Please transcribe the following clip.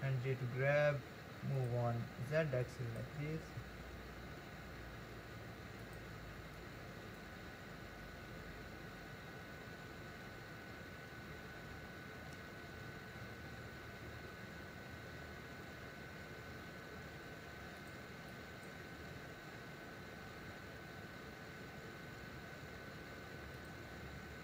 entry to grab, move on Z axis like this.